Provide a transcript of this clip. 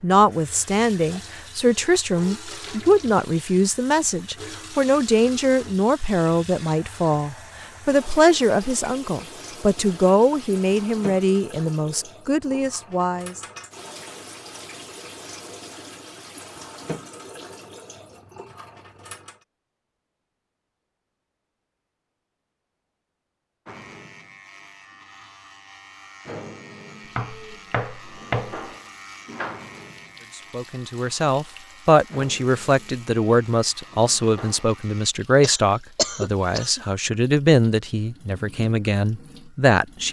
Notwithstanding, Sir Tristram would not refuse the message, for no danger nor peril that might fall, for the pleasure of his uncle. But to go he made him ready in the most goodliest wise. Spoken to herself, but when she reflected that a word must also have been spoken to Mr. Greystock, otherwise how should it have been that he never came again, that she